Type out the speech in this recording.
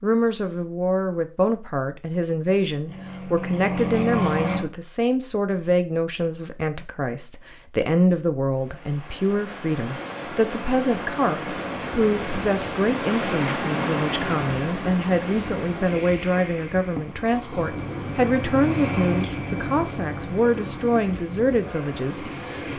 Rumors of the war with Bonaparte and his invasion were connected in their minds with the same sort of vague notions of Antichrist, the end of the world, and pure freedom. That the peasant Karp, who possessed great influence in the village commune and had recently been away driving a government transport, had returned with news that the Cossacks were destroying deserted villages,